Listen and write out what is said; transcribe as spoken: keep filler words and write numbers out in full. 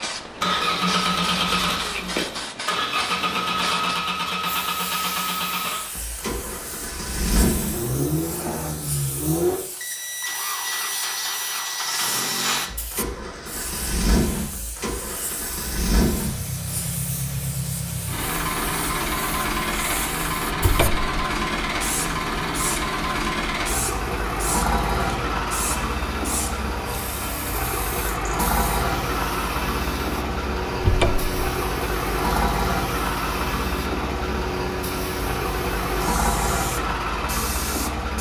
(no speech)